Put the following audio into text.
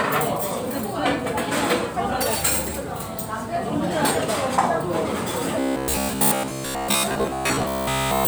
(no speech)